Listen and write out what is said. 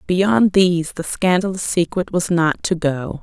Beyond these, the scandalous secret was not to go.